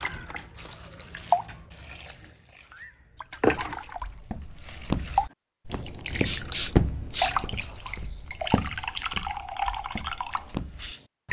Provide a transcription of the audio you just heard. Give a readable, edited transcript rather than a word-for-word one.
(no speech)